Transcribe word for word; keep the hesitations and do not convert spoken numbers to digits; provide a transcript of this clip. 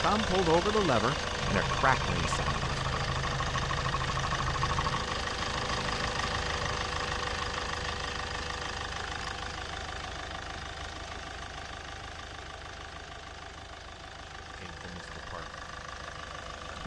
Tom pulled over the lever, and a crackling sound.